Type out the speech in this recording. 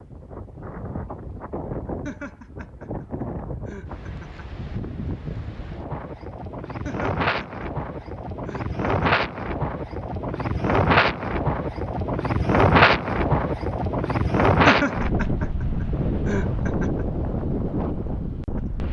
(no speech)